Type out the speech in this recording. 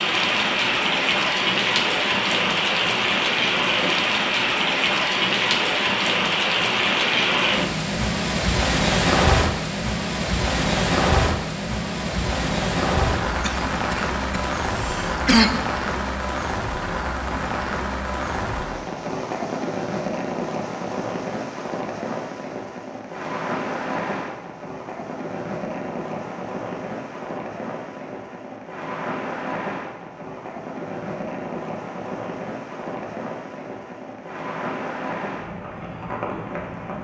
(no speech)